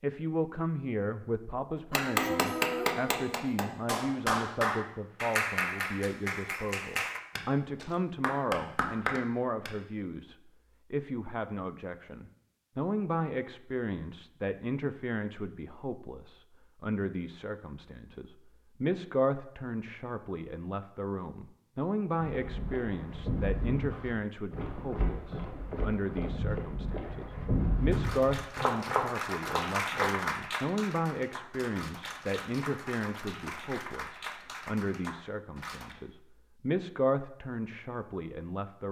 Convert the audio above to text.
If you will come here, with Papa's permission, after tea, my views on the subject of Falcon will be at your disposal. I'm to come tomorrow and hear more of her views, if you have no objection. Knowing by experience that interference would be hopeless under these circumstances, Miss Garth turned sharply and left the room. Knowing by experience that interference would be hopeless under these circumstances, Miss Garth turned sharply and left the room. Knowing by experience that interference would be hopeless under these circumstances, Miss Garth turned sharply and left the room.